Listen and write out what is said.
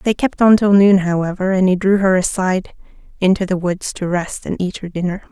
They kept on till noon, however, and he drew her aside into the woods to rest and eat her dinner.